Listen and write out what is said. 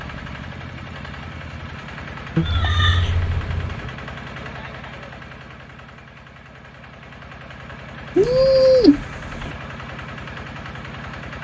(no speech)